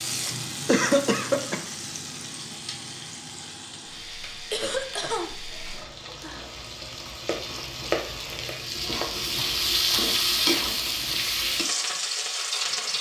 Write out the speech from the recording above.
(no speech)